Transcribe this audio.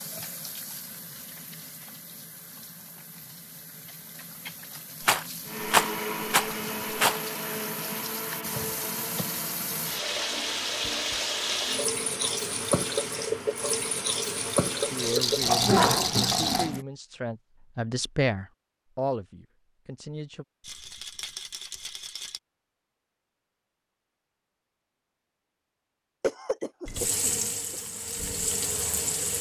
Superhuman strength of despair. All of you. Continue to